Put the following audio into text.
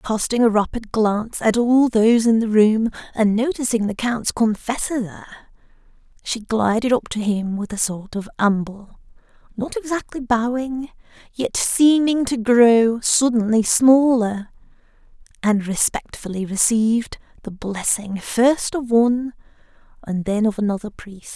casting a rapid glance at all those in the room and noticing the Count's confessor there. She glided up to him with a sort of amble, not exactly bowing, yet seeming to grow suddenly smaller, and respectfully received the blessing first of one and then of another priest.